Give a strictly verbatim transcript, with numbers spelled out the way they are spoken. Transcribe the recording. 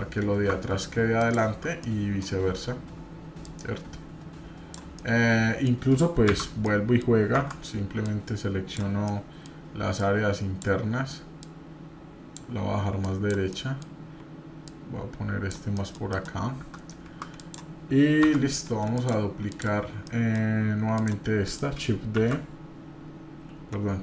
para que lo de atrás quede adelante y viceversa, ¿cierto? Eh, incluso pues vuelvo y juega, simplemente selecciono las áreas internas, la voy a dejar más derecha, voy a poner este más por acá y listo. Vamos a duplicar eh, nuevamente esta, Shift D, perdón,